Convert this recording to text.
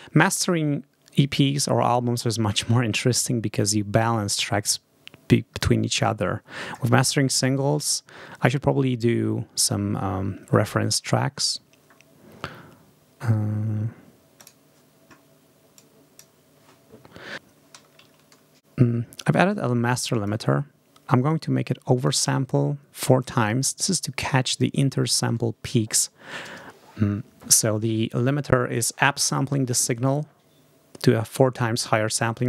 Mastering EPs or albums is much more interesting because you balance tracks between each other. With mastering singles, I should probably do some reference tracks. I've added a master limiter. I'm going to make it oversample 4 times. This is to catch the intersample peaks. So the limiter is upsampling the signal to a 4 times higher sampling